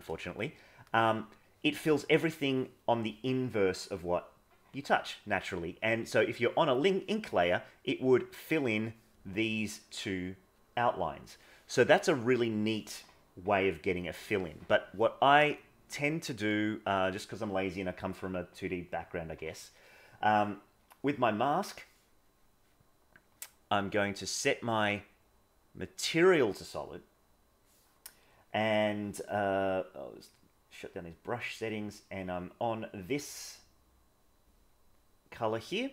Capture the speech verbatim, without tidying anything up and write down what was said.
unfortunately. Um, it fills everything on the inverse of what you touch naturally. And so if you're on a ink layer, it would fill in these two outlines. So that's a really neat way of getting a fill in. But what I tend to do, uh, just because I'm lazy and I come from a two D background, I guess, um, with my mask, I'm going to set my material to solid, and uh, I'll just shut down these brush settings, and I'm on this color here,